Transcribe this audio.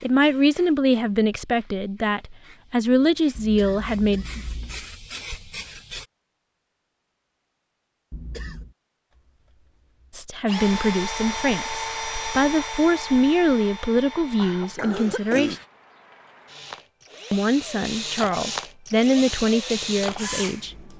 It might reasonably have been expected that, as religious zeal had made have been produced in France by the force merely of political views and consideration. One son, Charles, then in the 25th year of his age,